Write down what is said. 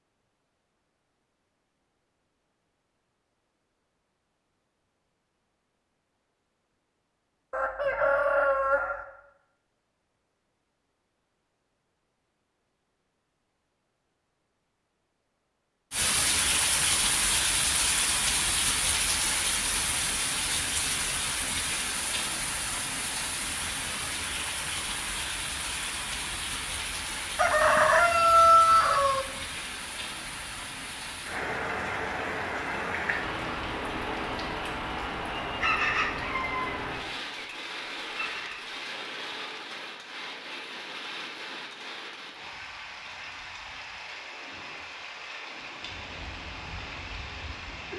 (no speech)